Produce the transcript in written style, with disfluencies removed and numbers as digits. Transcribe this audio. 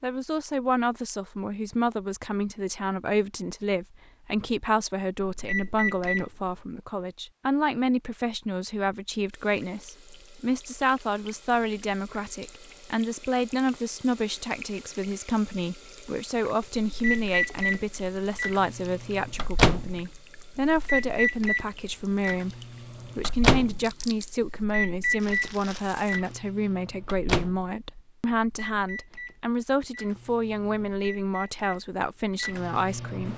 There was also one other sophomore whose mother was coming to the town of Overton to live and keep house for her daughter in a bungalow not far from the college. Unlike many professionals who have achieved greatness, Mr. Southard was thoroughly democratic and displayed none of the snobbish tactics with his company which so often humiliate and embitter the lesser lights of a theatrical company. Then Elfrida opened the package from Miriam, which contained a Japanese silk kimono similar to one of her own that her roommate had greatly admired. From hand to hand, and resulted in 4 young women leaving Martell's without finishing their ice cream.